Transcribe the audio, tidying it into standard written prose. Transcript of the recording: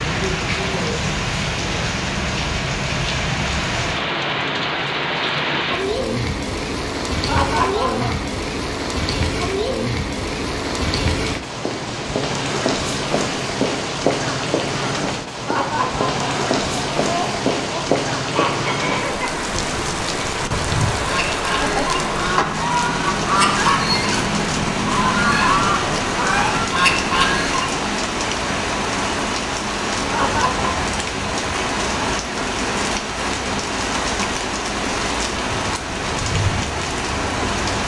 (no speech)